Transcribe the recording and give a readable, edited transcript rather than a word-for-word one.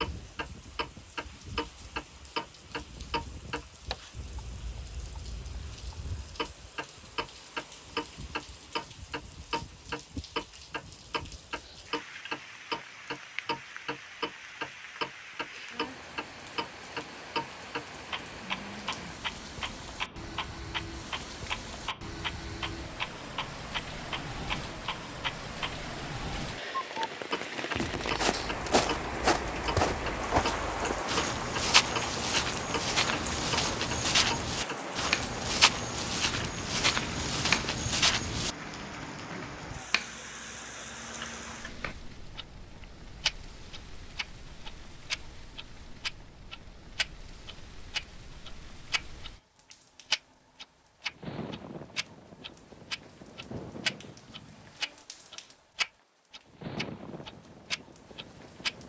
(no speech)